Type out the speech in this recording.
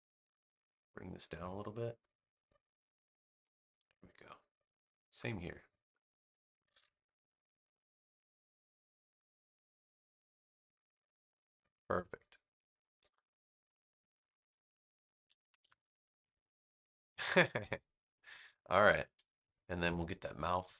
Bring this down a little bit. There we go. Same here. Perfect. All right. And then we'll get that mouth